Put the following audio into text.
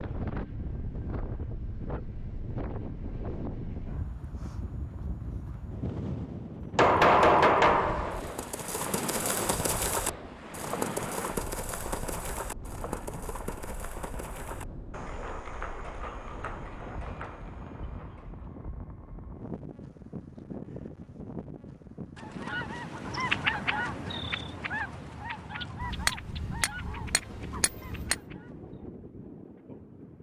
(no speech)